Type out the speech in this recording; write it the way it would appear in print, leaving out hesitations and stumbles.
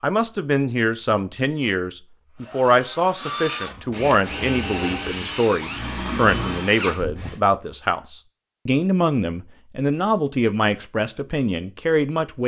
I must have been here some 10 years before I saw sufficient to warrant any belief in the stories current in the neighborhood about this house. Gained among them, and the novelty of my expressed opinion carried much weight